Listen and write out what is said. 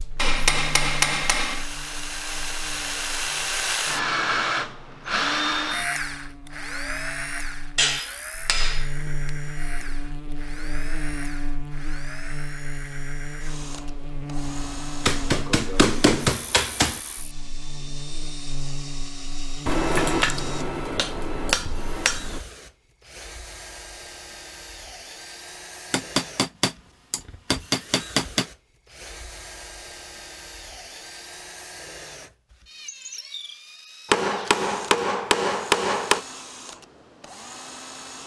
(no speech)